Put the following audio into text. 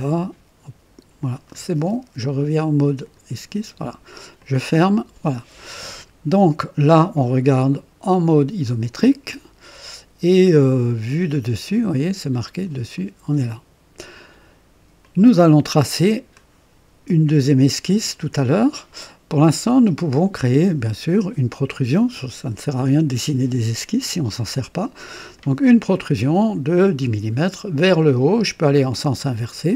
Voilà, c'est bon, je reviens en mode esquisse, voilà, je ferme, voilà. Donc là, on regarde en mode isométrique, et vu de dessus, vous voyez, c'est marqué dessus, on est là. Nous allons tracer une deuxième esquisse tout à l'heure. Pour l'instant, nous pouvons créer, bien sûr, une protrusion. Ça ne sert à rien de dessiner des esquisses si on ne s'en sert pas. Donc une protrusion de 10 mm vers le haut. Je peux aller en sens inversé.